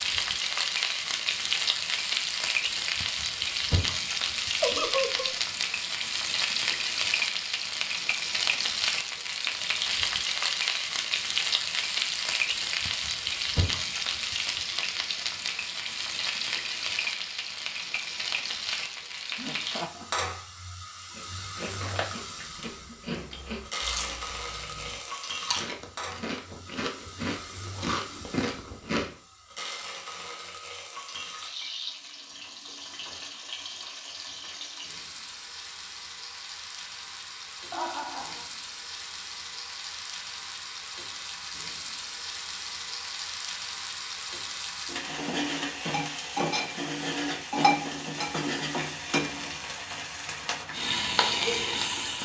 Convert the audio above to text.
(no speech)